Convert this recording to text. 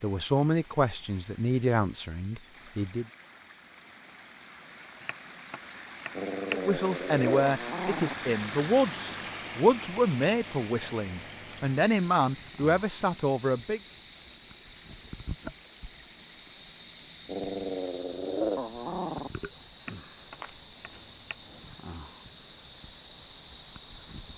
There were so many questions that needed answering, he did... Whistles anywhere, it is in the woods. Woods were made for whistling, and any man who ever sat over a big...